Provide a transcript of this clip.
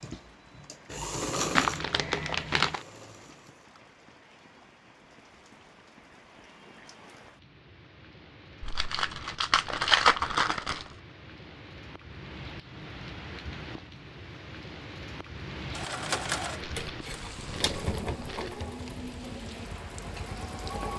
(no speech)